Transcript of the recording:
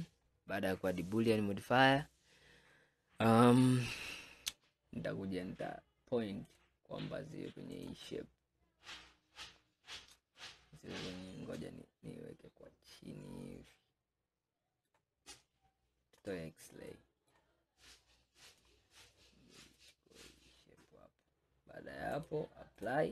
baada ya kuadi boolean modifier. Nitakuja nita point kwamba ziwe kwenye hii shape. Ngoja niweke kwa chini hivi. Tutoe x-lay. Baada ya hapo apply.